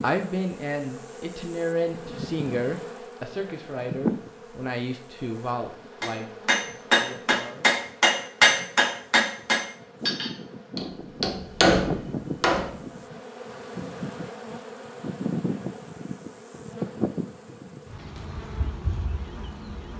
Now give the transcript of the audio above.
I've been an itinerant singer, a circus rider, when I used to like